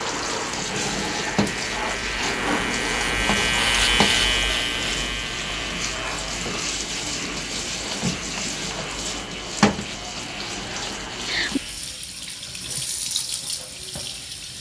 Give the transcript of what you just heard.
(no speech)